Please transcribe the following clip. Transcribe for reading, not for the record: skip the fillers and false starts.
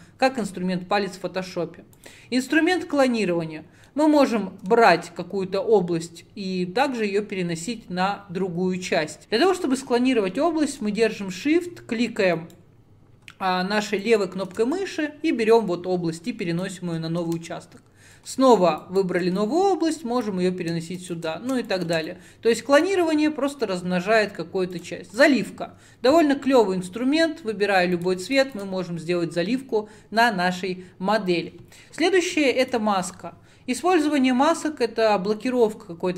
как инструмент палец в фотошопе. Инструмент клонирования. Мы можем брать какую-то область и также ее переносить на другую часть. Для того, чтобы склонировать область, мы держим Shift, кликаем нашей левой кнопкой мыши и берем вот область и переносим ее на новый участок. Снова выбрали новую область, можем ее переносить сюда, ну и так далее. То есть клонирование просто размножает какую-то часть. Заливка. Довольно клевый инструмент. Выбирая любой цвет, мы можем сделать заливку на нашей модели. Следующее — это маска. Использование масок — это блокировка какой-то